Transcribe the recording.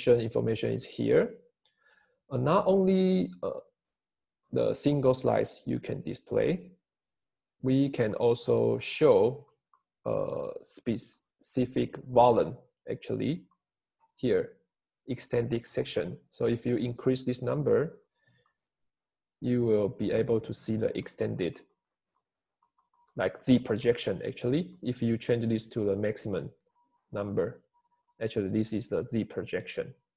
information is here. Not only the single slides you can display, we can also show specific volume actually here, extended section. So if you increase this number, you will be able to see the extended, like Z projection actually. If you change this to the maximum number, actually this is the Z projection.